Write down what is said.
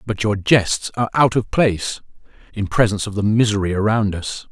but your jests are out of place in presence of the misery around us.